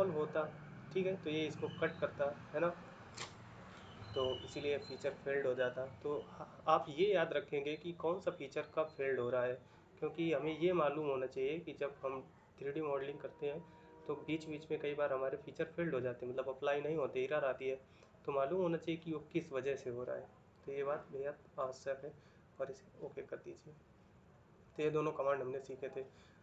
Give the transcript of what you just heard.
होता, ठीक है, तो ये इसको कट करता है ना, तो इसीलिए फीचर फेल्ड हो जाता। तो आप ये याद रखेंगे कि कौन सा फीचर कब फेल्ड हो रहा है, क्योंकि हमें ये मालूम होना चाहिए कि जब हम 3D मॉडलिंग करते हैं तो बीच बीच में कई बार हमारे फीचर फेल्ड हो जाते हैं, मतलब अप्लाई नहीं होते, एरर आती है, तो मालूम होना चाहिए कि वो किस वजह से हो रहा है। तो ये बात बेहद आवश्यक है और इसे ओके कर दीजिए। तो ये दोनों कमांड हमने सीखे थे।